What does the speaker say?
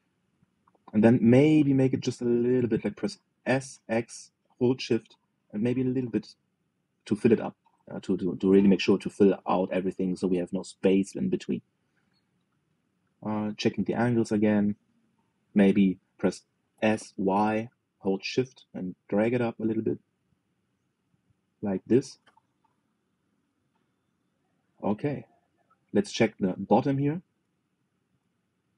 And then maybe make it just a little bit, like press S, X, hold Shift, and maybe a little bit to fill it up, to really make sure to fill out everything so we have no space in between. Checking the angles again, maybe press S, Y, hold Shift, and drag it up a little bit, like this. Okay, let's check the bottom here.